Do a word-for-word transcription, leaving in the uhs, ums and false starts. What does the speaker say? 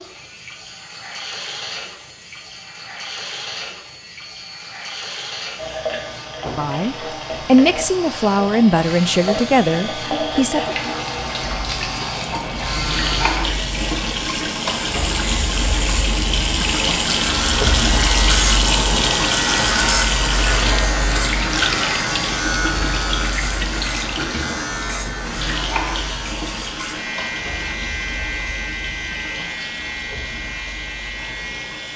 By and mixing the flour and butter and sugar together, he set the